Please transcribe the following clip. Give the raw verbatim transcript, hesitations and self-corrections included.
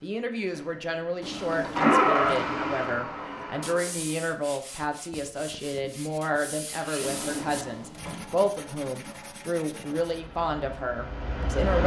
The interviews were generally short and spirited, however, and during the interval, Patsy associated more than ever with her cousins, both of whom grew really fond of her. In her